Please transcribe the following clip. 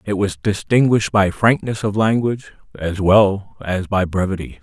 It was distinguished by frankness of language as well as by brevity.